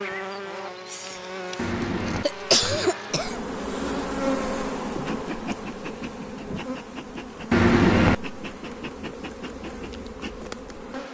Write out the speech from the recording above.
(no speech)